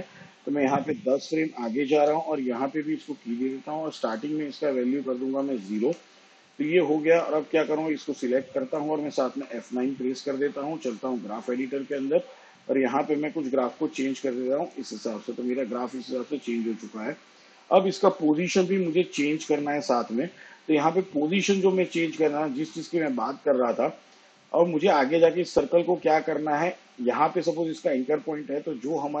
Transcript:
तो मैं यहाँ पे 10 फ्रेम आगे जा रहा हूँ और यहाँ पे भी इसको की दे देता हूँ और स्टार्टिंग में इसका वैल्यू कर दूंगा मैं 0। तो ये हो गया। और अब क्या करूँगा, इसको सिलेक्ट करता हूँ और मैं साथ में F9 प्रेस कर देता हूँ, चलता हूँ ग्राफ एडिटर के अंदर और यहाँ पे मैं कुछ ग्राफ को चेंज कर देता हूँ इस हिसाब से। तो मेरा ग्राफ इस हिसाब से चेंज हो चुका है। अब इसका पोजीशन भी मुझे चेंज करना है साथ में। तो यहाँ पे पोजीशन जो मैं चेंज करना है, जिस चीज की मैं बात कर रहा था, और मुझे आगे जाके इस सर्कल को क्या करना है, यहाँ पे सपोज इसका एंकर पॉइंट है, तो जो हमारा